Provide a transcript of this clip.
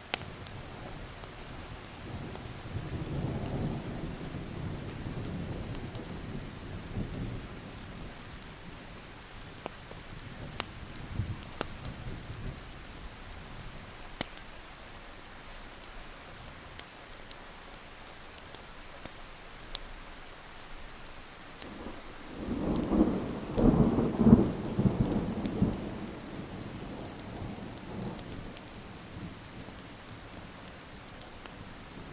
(no speech)